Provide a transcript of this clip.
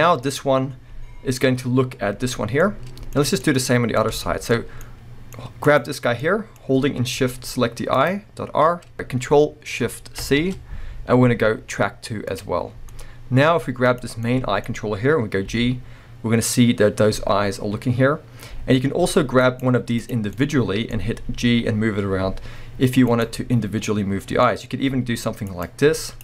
Now this one is going to look at this one here. And let's just do the same on the other side. So grab this guy here, holding in Shift, select the eye.r, Control Shift C, and we're going to go track to as well. Now if we grab this main eye controller here and we go G, we're going to see that those eyes are looking here. And you can also grab one of these individually and hit G and move it around if you wanted to individually move the eyes. You could even do something like this.